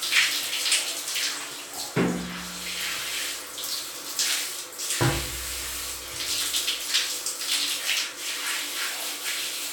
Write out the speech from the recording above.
(no speech)